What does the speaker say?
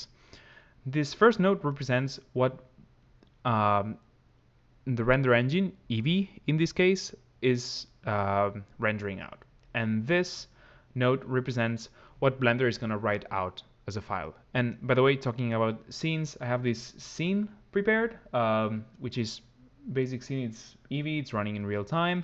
This first node represents what the render engine, Eevee in this case, is rendering out. And this node represents what Blender is going to write out as a file. And by the way, talking about scenes, I have this scene prepared, which is basic scene. It's Eevee, it's running in real time.